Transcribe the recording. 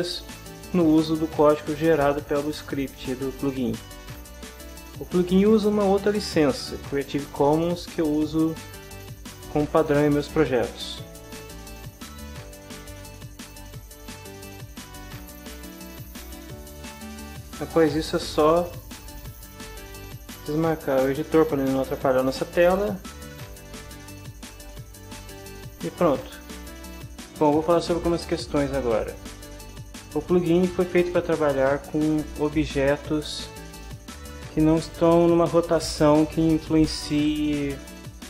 no uso do código gerado pelo script do plugin. O plugin usa uma outra licença, Creative Commons, que eu uso como padrão em meus projetos. Após isso é só desmarcar o editor para ele não atrapalhar a nossa tela. E pronto. Bom, vou falar sobre algumas questões agora. O plugin foi feito para trabalhar com objetos que não estão numa rotação que influencie